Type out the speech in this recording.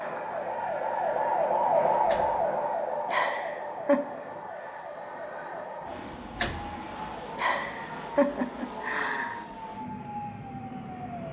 (no speech)